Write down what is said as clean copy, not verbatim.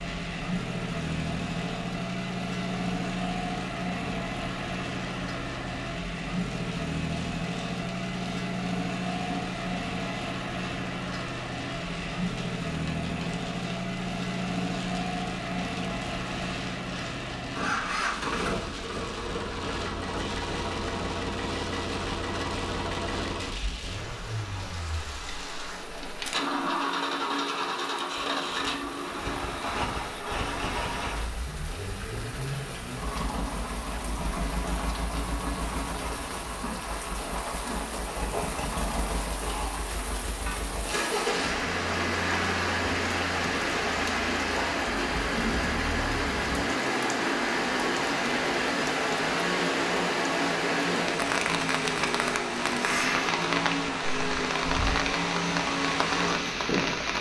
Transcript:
(no speech)